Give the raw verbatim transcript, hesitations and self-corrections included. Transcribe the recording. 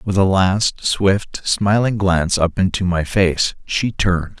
With a last, swift, smiling glance up into my face, she turned.